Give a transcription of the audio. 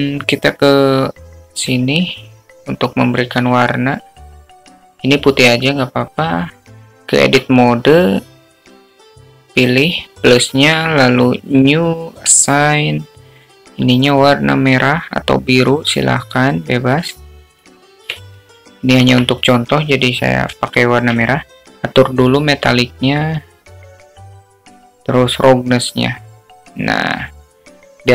kita ke sini untuk memberikan warna. Ini putih aja nggak apa-apa. Ke edit mode, pilih plusnya, lalu new, assign. Ininya warna merah atau biru, silahkan bebas. Ini hanya untuk contoh, jadi saya pakai warna merah. Atur dulu metallicnya, terus roughness-nya. Nah,